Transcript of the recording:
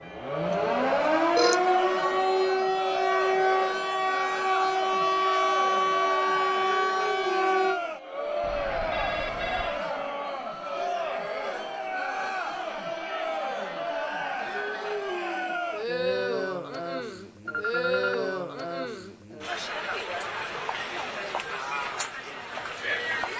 Boo. Mm-mm. Boo. Mm-mm.